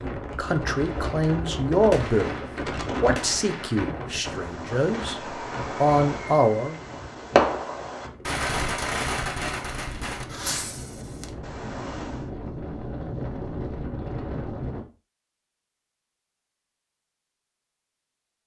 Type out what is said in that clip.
country claims your birth. What seek you, strangers, on our...